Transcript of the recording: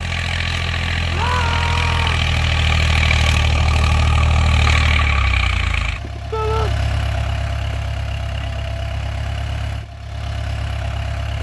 (no speech)